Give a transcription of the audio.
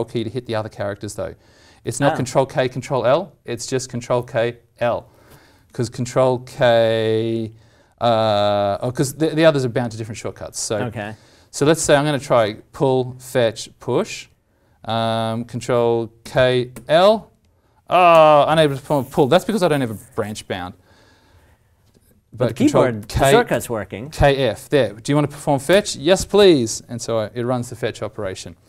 key to hit the other characters though. It's not Control K, Control L, it's just Control K, L. Because Control K, because the others are bound to different shortcuts. So, so let's say I'm going to try pull, fetch, push. Control K, L. Oh, unable to pull. That's because I don't have a branch bound. But the keyboard, the shortcut's working. KF, there. Do you want to perform fetch? Yes, please. And so it runs the fetch operation.